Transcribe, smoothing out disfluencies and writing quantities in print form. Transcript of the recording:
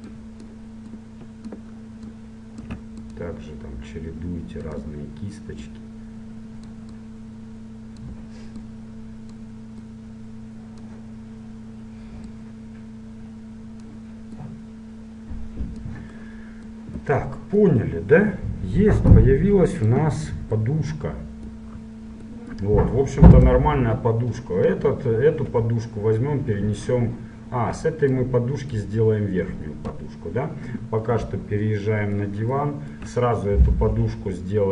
Также там чередуйте разные кисточки. Так, поняли, да? Есть, появилась у нас подушка. Вот, в общем-то, нормальная подушка. Эту подушку возьмем, перенесем. С этой мы подушки сделаем верхнюю подушку, да? Пока что переезжаем на диван. Сразу эту подушку сделаем.